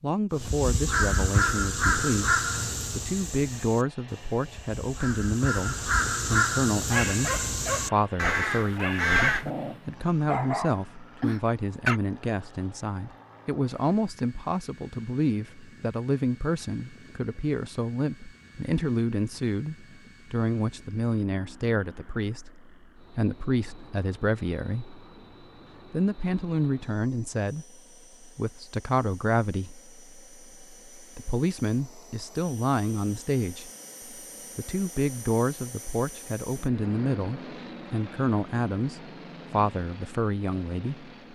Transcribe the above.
Long before this revelation was complete, the two big doors of the porch had opened in the middle, and Colonel Adams, father of the furry young lady, had come out himself to invite his eminent guest inside. It was almost impossible to believe that a living person could appear so limp. An interlude ensued, during which the millionaire stared at the priest, and the priest at his breviary. Then the pantaloon returned and said, with staccato gravity, "The policeman is still lying on the stage." The two big doors of the porch had opened in the middle, and Colonel Adams, father of the furry young lady,